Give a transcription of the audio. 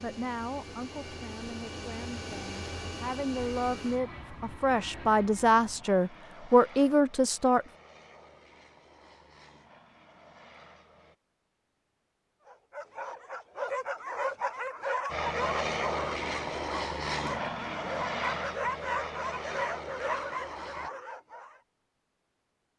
But now, Uncle Sam and his grandson, having their love knit afresh by disaster, were eager to start.